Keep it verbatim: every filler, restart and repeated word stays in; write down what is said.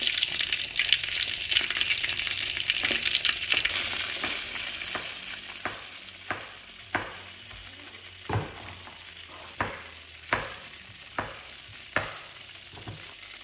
(no speech)